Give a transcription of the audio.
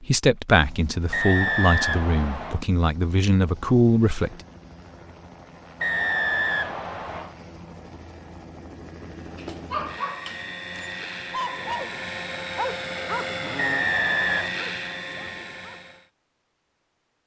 He stepped back into the full light of the room, looking like the vision of a cool, reflective.